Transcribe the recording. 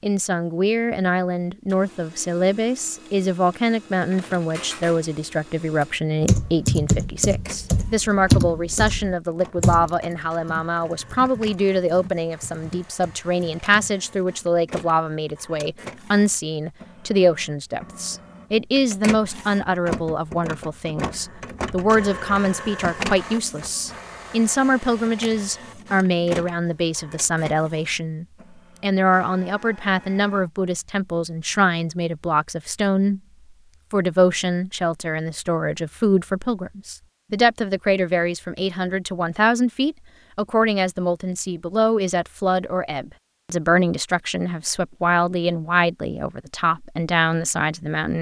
in Sangweir, an island north of Celebes, is a volcanic mountain from which there was a destructive eruption in 1856. This remarkable recession of the liquid lava in Halemaumau was probably due to the opening of some deep subterranean passage through which the lake of lava made its way, unseen, to the ocean's depths. It is the most unutterable of wonderful things. The words of common speech are quite useless. In summer, pilgrimages are made around the base of the summit elevation, and there are on the upward path a number of Buddhist temples and shrines made of blocks of stone for devotion, shelter, and the storage of food for pilgrims. The depth of the crater varies from 800 to 1,000 feet, according as the molten sea below is at flood or ebb. The burning destruction have swept wildly and widely over the top and down the sides of the mountain.